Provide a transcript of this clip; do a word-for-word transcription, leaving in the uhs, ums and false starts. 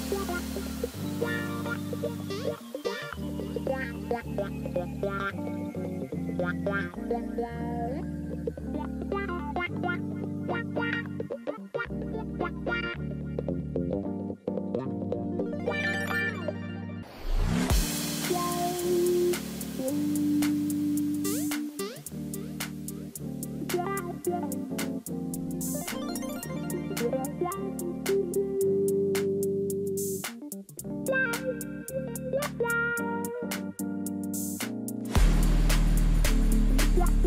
(no speech)